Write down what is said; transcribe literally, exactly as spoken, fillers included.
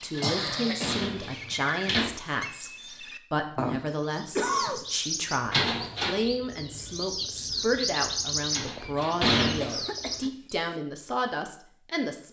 To lift him seemed a giant's task, but nevertheless she tried. Flame and smoke spurted out around the broad wheel, deep down in the sawdust, and the